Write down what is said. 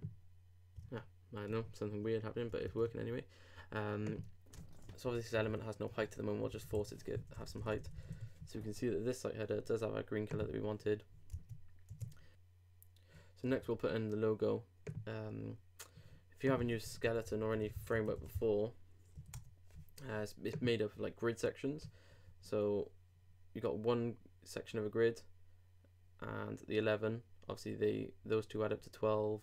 I don't know, something weird happening, but it's working anyway. So obviously this element has no height at the moment. We'll just force it to have some height. So we can see that this light header does have our green color that we wanted. So next we'll put in the logo. If you haven't used Skeleton or any framework before, it's made of like grid sections. So you've got one section of a grid and the 11. Obviously those two add up to 12.